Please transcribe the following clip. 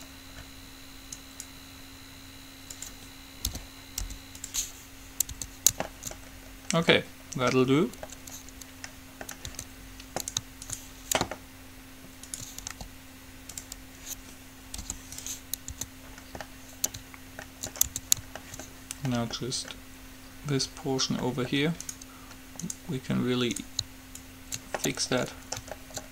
Okay, that'll do. Now just this portion over here, we can really fix that